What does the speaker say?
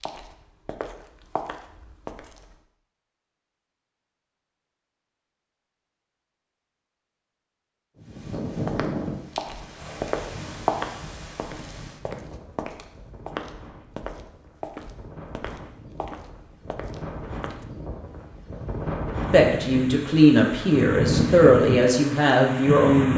expect you to clean up here as thoroughly as you have your own